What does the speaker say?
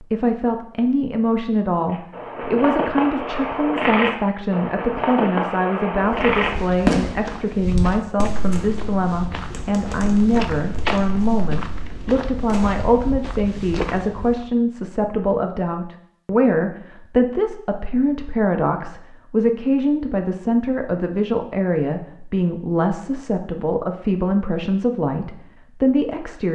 If I felt any emotion at all, it was a kind of chuckling satisfaction at the cleverness I was about to display in extricating myself from this dilemma, and I never, for a moment, looked upon my ultimate safety as a question susceptible of doubt. Aware that this apparent paradox was occasioned by the center of the visual area being less susceptible of feeble impressions of light than the exterior